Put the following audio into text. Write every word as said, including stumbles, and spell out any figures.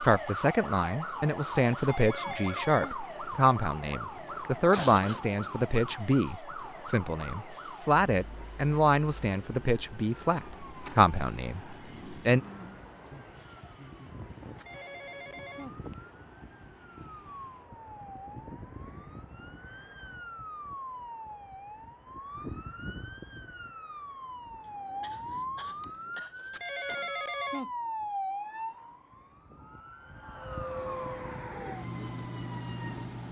Carve the second line, and it will stand for the pitch G sharp, compound name. The third line stands for the pitch B, simple name. Flat it, and the line will stand for the pitch B flat, compound name. And